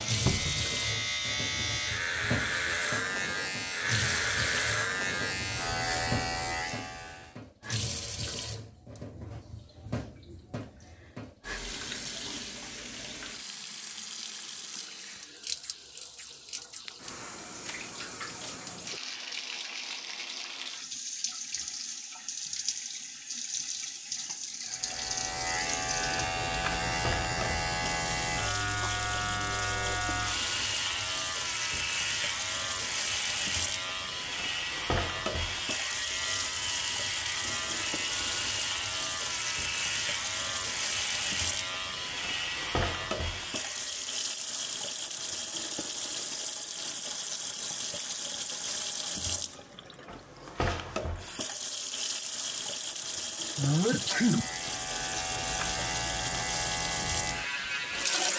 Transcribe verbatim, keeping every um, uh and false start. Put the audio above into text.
Number two.